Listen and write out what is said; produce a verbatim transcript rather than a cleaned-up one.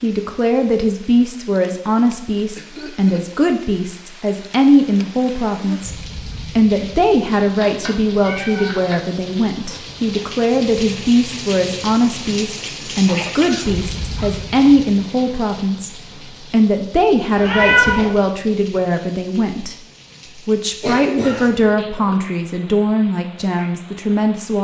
He declared that his beasts were as honest beasts and as good beasts as any in the whole province, and that they had a right to be well treated wherever they went. He declared that his beasts were as honest beasts and as good beasts as any in the whole province, and that they had a right to be well treated wherever they went. Which bright with the verdure of palm trees adorn like gems the tremendous wall